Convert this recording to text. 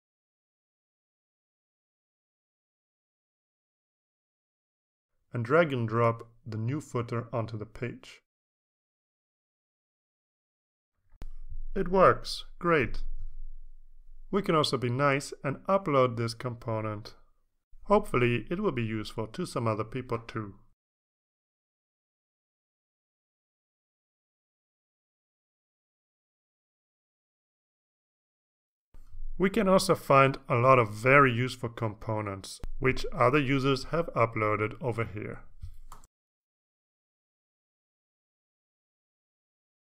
and drag and drop the new footer onto the page. It works, great. We can also be nice and upload this component. Hopefully it will be useful to some other people too. We can also find a lot of very useful components which other users have uploaded over here.